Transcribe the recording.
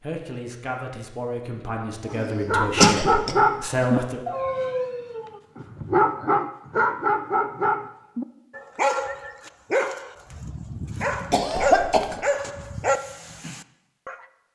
Hercules gathered his warrior companions together into a ship, sailed after...